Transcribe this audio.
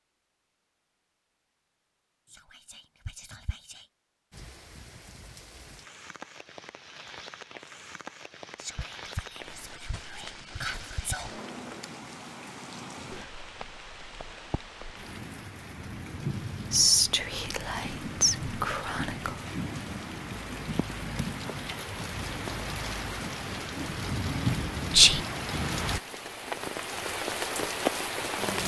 Nie będzie troll wejdzie. Streetlight Chronicle.